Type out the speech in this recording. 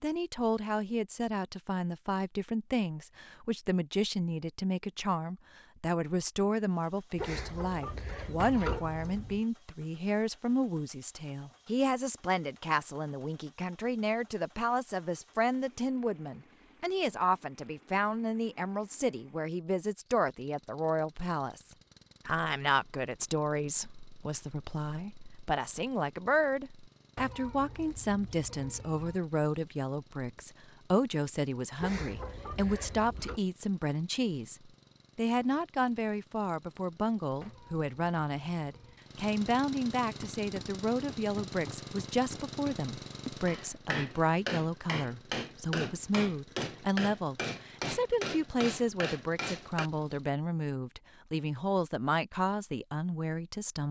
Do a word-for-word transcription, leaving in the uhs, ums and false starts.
Then he told how he had set out to find the five different things which the magician needed to make a charm that would restore the marble figures to life, one requirement being three hairs from a Woozy's tail. "He has a splendid castle in the Winkie Country near to the palace of his friend the Tin Woodman, and he is often to be found in the Emerald City, where he visits Dorothy at the royal palace." "I'm not good at stories," was the reply, "but I sing like a bird." After walking some distance over the road of yellow bricks, Ojo said he was hungry and would stop to eat some bread and cheese. They had not gone very far before Bungle, who had run on ahead, came bounding back to say that the road of yellow bricks was just before them, bricks of a bright yellow color, so it was smooth and level, except in a few places where the bricks had crumbled or been removed, leaving holes that might cause the unwary to stumble.